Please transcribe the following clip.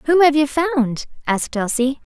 "Whom have you found?" asked Elsie.